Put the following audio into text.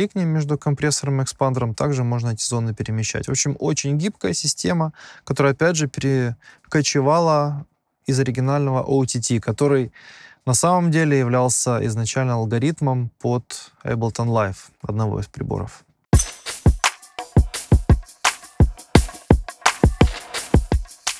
между компрессором и экспандером, также можно эти зоны перемещать. В общем, очень гибкая система, которая, опять же, перекочевала из оригинального OTT, который на самом деле являлся изначально алгоритмом под Ableton Live, одного из приборов.